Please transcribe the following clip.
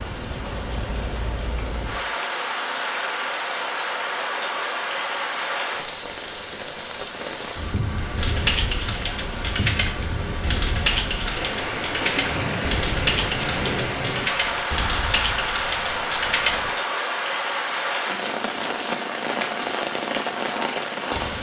(no speech)